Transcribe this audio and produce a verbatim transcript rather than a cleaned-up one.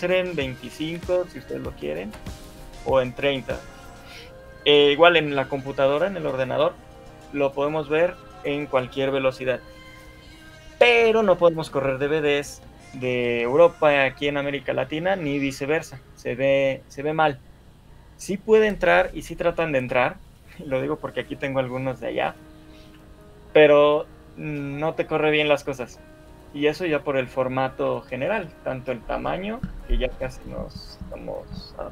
en veinticinco si ustedes lo quieren, o en treinta. Eh, igual en la computadora, en el ordenador, lo podemos ver en cualquier velocidad. Pero no podemos correr D V Ds de Europa aquí en América Latina, ni viceversa. Se ve, se ve mal. Sí puede entrar y sí tratan de entrar. Lo digo porque aquí tengo algunos de allá. Pero no te corre bien las cosas. Y eso ya por el formato general, tanto el tamaño, que ya casi nos estamos